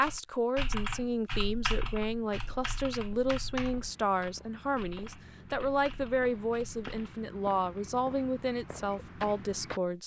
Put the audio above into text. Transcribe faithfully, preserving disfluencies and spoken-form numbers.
Vast chords and singing themes that rang like clusters of little swinging stars, and harmonies that were like the very voice of infinite law resolving within itself all discords.